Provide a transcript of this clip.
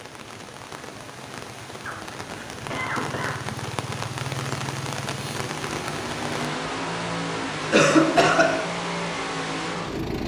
(no speech)